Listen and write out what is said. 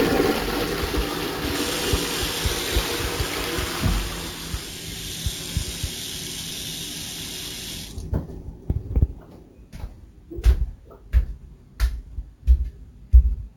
(no speech)